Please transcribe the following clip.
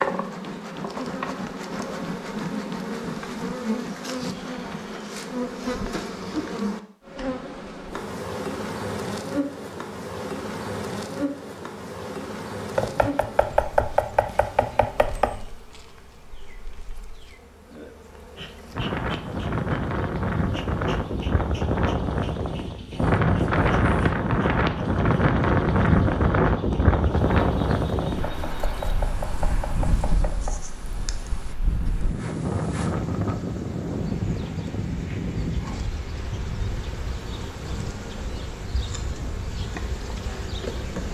(no speech)